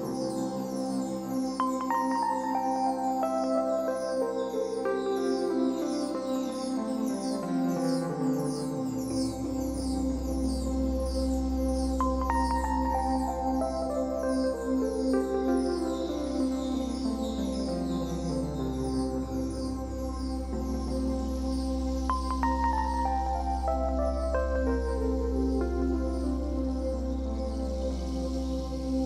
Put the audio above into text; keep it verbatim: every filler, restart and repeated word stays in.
(no speech)